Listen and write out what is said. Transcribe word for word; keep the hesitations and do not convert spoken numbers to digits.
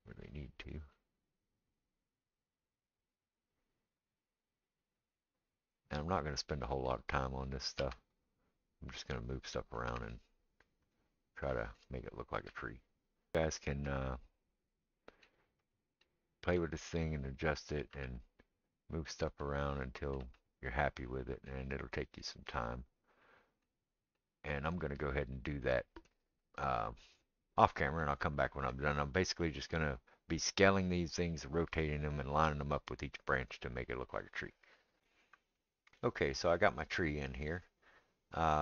when we need to. And I'm not going to spend a whole lot of time on this stuff. I'm just going to move stuff around and try to make it look like a tree. You guys can uh, play with this thing and adjust it and move stuff around until you're happy with it, and it'll take you some time. And I'm going to go ahead and do that uh, off camera, and I'll come back when I'm done. I'm basically just going to be scaling these things, rotating them, and lining them up with each branch to make it look like a tree. Okay, so I got my tree in here. Uh,